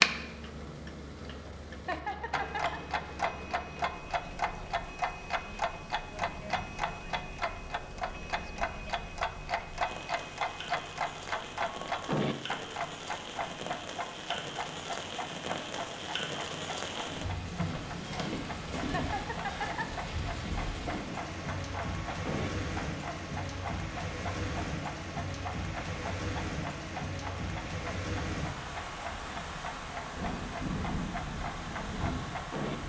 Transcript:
(no speech)